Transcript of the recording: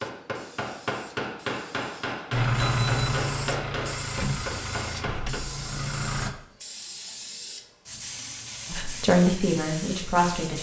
During the fever, which prostrated